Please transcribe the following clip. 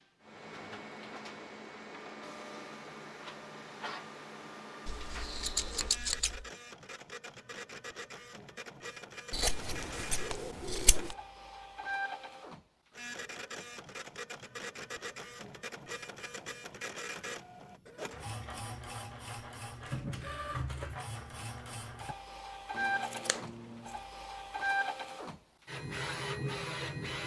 (no speech)